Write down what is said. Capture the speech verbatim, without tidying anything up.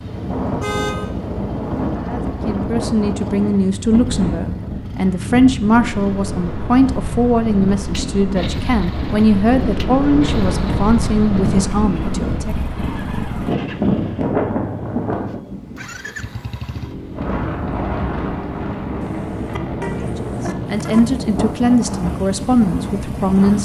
King personally to bring the news to Luxembourg, and the French marshal was on the point of forwarding the message to the Dutch camp when he heard that Orange was advancing with his army to attack. And entered into clandestine correspondence with prominent